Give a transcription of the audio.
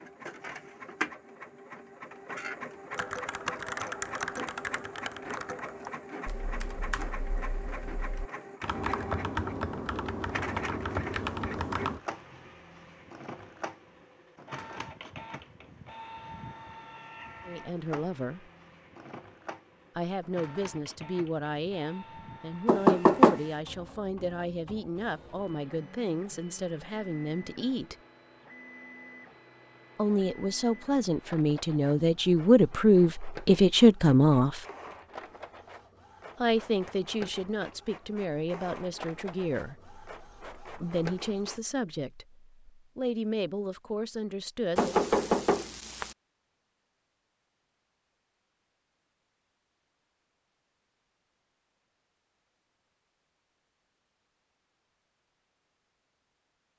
And her lover. I have no business to be what I am, and when I am 40 I shall find that I have eaten up all my good things instead of having them to eat. Only it was so pleasant for me to know that you would approve if it should come off. I think that you should not speak to Mary about Mr. Tregear. Then he changed the subject. Lady Mabel, of course, understood that